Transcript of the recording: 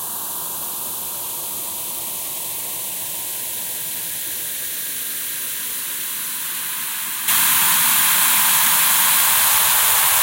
(no speech)